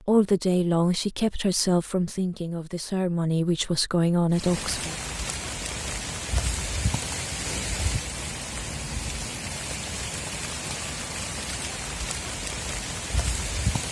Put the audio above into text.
All the day long she kept herself from thinking of the ceremony which was going on at Oxford.